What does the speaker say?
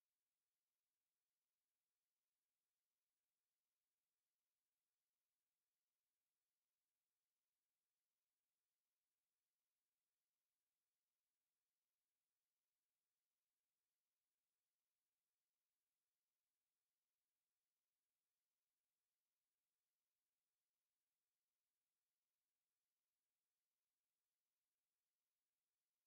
(no speech)